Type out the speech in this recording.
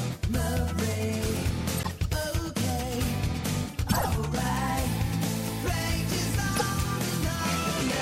(no speech)